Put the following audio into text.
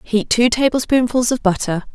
Heat 2 tablespoonfuls of butter.